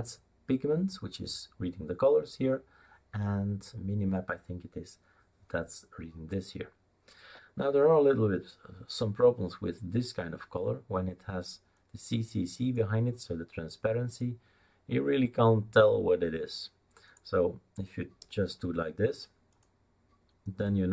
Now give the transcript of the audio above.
pigments, which is reading the colors here, and Minimap, I think it is, that's reading this here. Now there are a little bit some problems with this kind of color when it has the CCC behind it, so the transparency. You really can't tell what it is. So if you just do like this, then you know